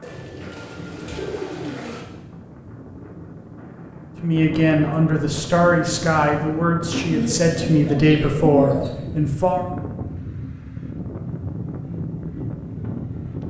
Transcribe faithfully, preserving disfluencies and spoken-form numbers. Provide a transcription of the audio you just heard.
To me again under the starry sky the words she had said to me the day before, and far